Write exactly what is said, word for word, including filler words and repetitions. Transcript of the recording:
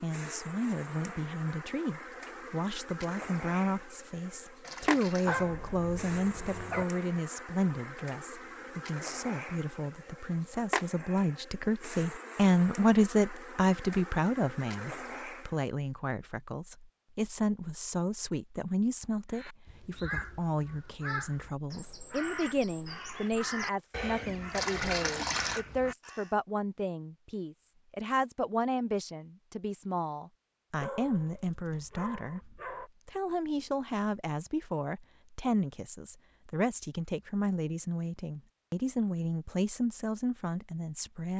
Annie Swineherd went behind a tree, washed the black and brown off his face, threw away his old clothes, and then stepped forward in his splendid dress, looking so beautiful that the Princess was obliged to curtsy. "And what is it I've to be proud of, ma'am?" politely inquired Freckles. "Its scent was so sweet that when you smelt it you forgot all your cares and troubles." "In the beginning, the nation asks nothing but repose. It thirsts for but one thing, peace. It has but one ambition, to be small." "I am the Emperor's daughter. Tell him he shall have, as before, ten kisses. The rest he can take from my ladies in waiting." Ladies in waiting placed themselves in front and then spread